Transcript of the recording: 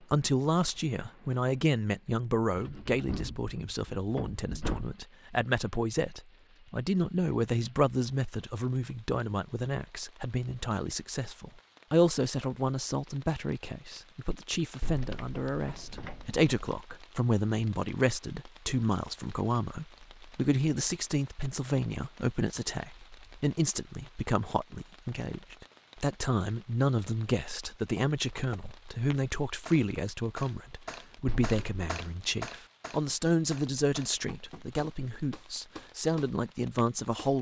Until last year, when I again met young Barreau gaily disporting himself at a lawn tennis tournament at Mattapoisett, I did not know whether his brother's method of removing dynamite with an axe had been entirely successful. I also settled one assault and battery case and put the chief offender under arrest. At 8 o'clock, from where the main body rested, 2 miles from Coamo, we could hear the 16th Pennsylvania open its attack and instantly become hotly engaged. At that time, none of them guessed that the amateur colonel, to whom they talked freely as to a comrade, would be their commander-in-chief. On the stones of the deserted street, the galloping hoots sounded like the advance of a whole